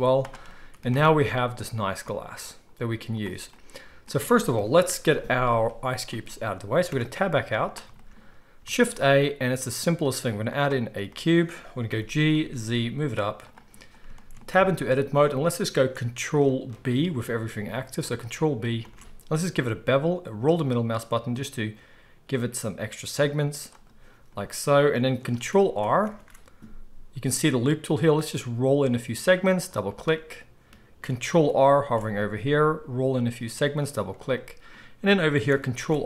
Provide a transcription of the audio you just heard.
well. And now we have this nice glass that we can use. So first of all, let's get our ice cubes out of the way. So we're going to tab back out, Shift A, and it's the simplest thing. We're going to add in a cube. We're going to go G, Z, move it up, tab into edit mode, and let's just go Control B with everything active. So Control B. Let's just give it a bevel, roll the middle mouse button just to give it some extra segments, like so, and then Control R. You can see the loop tool here. Let's just roll in a few segments, double click, Control R, hovering over here, roll in a few segments, double click, and then over here, Control